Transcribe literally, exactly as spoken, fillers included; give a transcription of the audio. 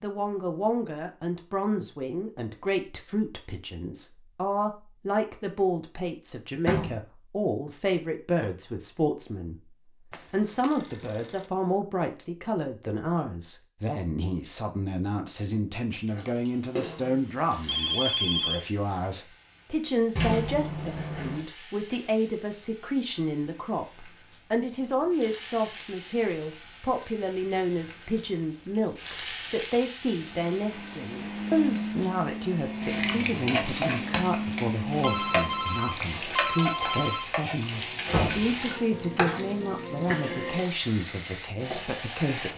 The wonga wonga and bronzewing and great fruit pigeons are, like the bald pates of Jamaica, all favourite birds with sportsmen. And some of the birds are far more brightly coloured than ours. Then he suddenly announced his intention of going into the Stone Drum and working for a few hours. Pigeons digest their food with the aid of a secretion in the crop, and it is on this soft material, popularly known as pigeon's milk, that they feed their nestlings. And now that you have succeeded in putting the cart before the horse, Mister Malcolm, Cleek said suddenly, you proceed to give me not the ramifications of the case, but the case